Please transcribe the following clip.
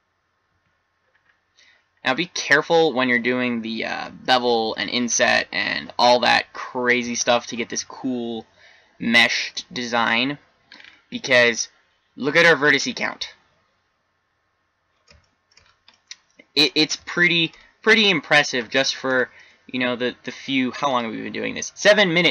Now be careful when you're doing the bevel and inset and all that crazy stuff to get this cool meshed design, because look at our vertice count. It's pretty impressive just for, you know, the few, how long have we been doing this? 7 minutes.